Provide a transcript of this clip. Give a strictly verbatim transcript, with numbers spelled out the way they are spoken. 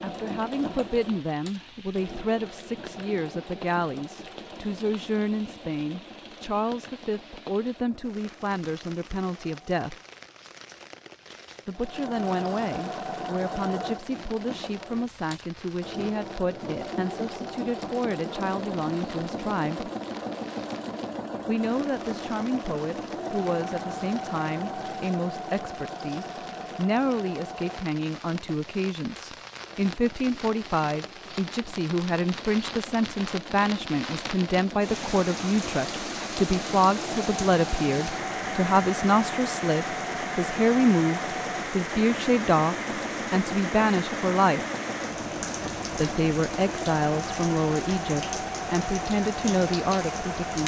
After having forbidden them, with a threat of six years at the galleys, to sojourn in Spain, Charles the Fifth ordered them to leave Flanders under penalty of death. The butcher then went away, whereupon the gipsy pulled a sheep from a sack into which he had put it, and substituted for it a child belonging to his tribe. We know that this charming poet, who was at the same time a most expert thief, narrowly escaped hanging on two occasions. In fifteen forty-five, a gipsy who had infringed the sentence of banishment was condemned by the court of Utrecht to be flogged till the blood appeared, to have his nostrils slit, his hair removed, his beard shaved off, and to be banished for life. But they were exiles from Lower Egypt, and pretended to know the art of predicting